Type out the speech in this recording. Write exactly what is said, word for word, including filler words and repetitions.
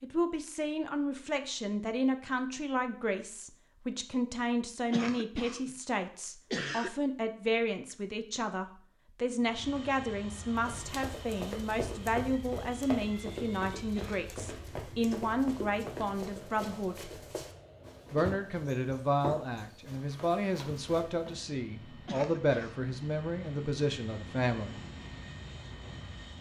It will be seen on reflection that in a country like Greece, which contained so many petty states, often at variance with each other, these national gatherings must have been most valuable as a means of uniting the Greeks in one great bond of brotherhood. Bernard committed a vile act, and if his body has been swept out to sea, all the better for his memory and the position of the family.